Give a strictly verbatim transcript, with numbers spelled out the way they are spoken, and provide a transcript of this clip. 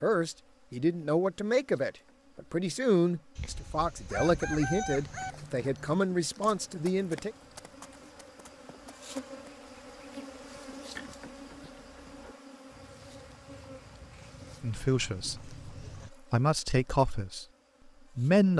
First, he didn't know what to make of it, but pretty soon, Mister Fox delicately hinted that they had come in response to the invitation. Confucius, I must take office. Men